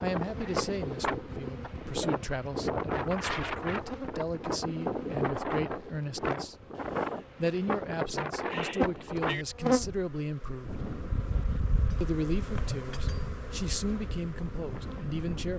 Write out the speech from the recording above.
I am happy to say Miss Wickfield pursued Traddles, at once with great delicacy and with great earnestness, that in your absence Mr. Wickfield has considerably improved. To the relief of tears, she soon became composed and even cheerful.